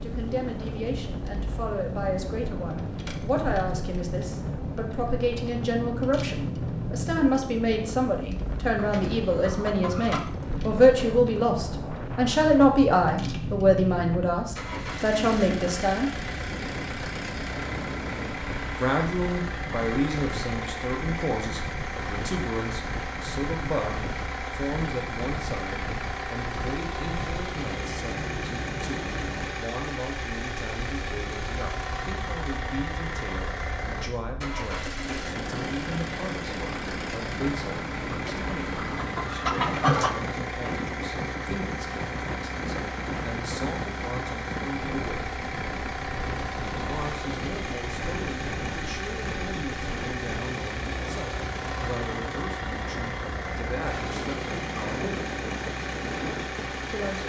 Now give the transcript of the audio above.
to condemn a deviation and to follow it by as great a one. What I ask him is this, but propagating a general corruption. A stand must be made somebody, turn round the evil as many as may, or virtue will be lost. And shall it not be I, a worthy mind would ask, that shall make this stand? Gradually, by reason of some disturbing causes, a protuberance, a sort of bud, forms at one side, and 3 equal lengths separate to one about 3 times as big as the other. They call it beat and tear, and drive and drag, until even the hardest bud, like basil, comes tightly between the straight branches of oranges, finger skin, for instance, and the salty parts are pruned away. The glass is therefore slowly but surely only thrown down on itself, while the reverse motion of the batter slips out with it. To answer